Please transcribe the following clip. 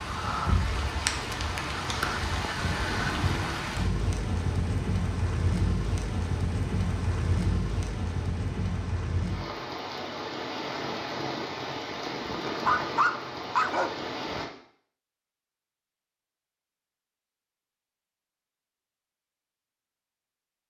(no speech)